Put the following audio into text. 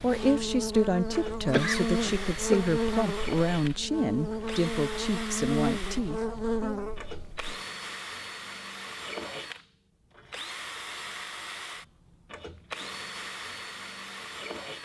Or if she stood on tiptoe so that she could see her plump, round chin, dimpled cheeks, and white teeth.